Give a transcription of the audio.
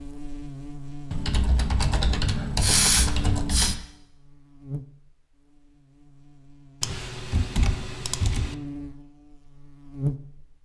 (no speech)